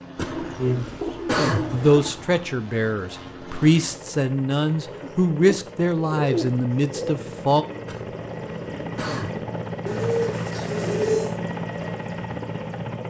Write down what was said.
Those stretcher-bearers, priests and nuns, who risked their lives in the midst of